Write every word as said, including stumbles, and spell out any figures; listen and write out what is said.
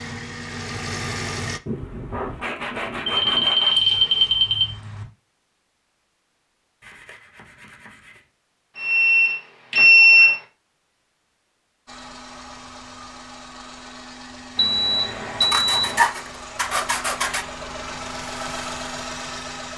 (no speech)